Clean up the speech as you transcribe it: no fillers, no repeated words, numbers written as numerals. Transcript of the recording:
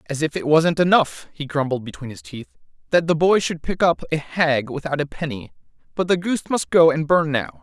As if it wasn't enough, he grumbled between his teeth, that the boy should pick up a hag without a penny. But the goose must go and burn now.